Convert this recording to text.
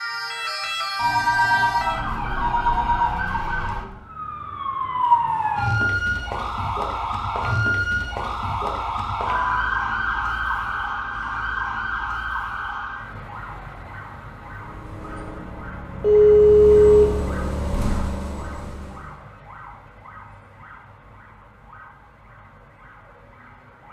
(no speech)